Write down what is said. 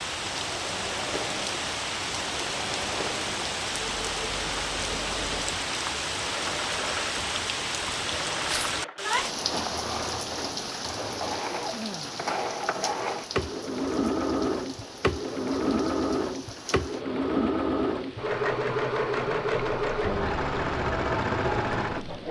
(no speech)